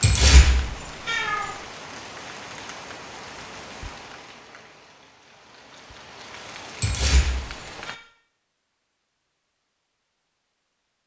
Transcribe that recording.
(no speech)